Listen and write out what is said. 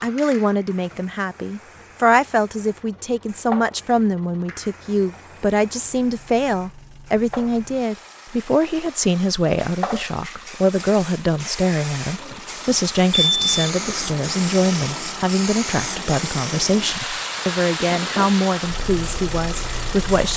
I really wanted to make them happy, for I felt as if we'd taken so much from them when we took you, but I just seemed to fail, everything I did." Before he had seen his way out of the shock, or the girl had done staring at him, Mrs. Jenkins descended the stairs and joined them, having been attracted by the conversation. Over again, how more than pleased he was with what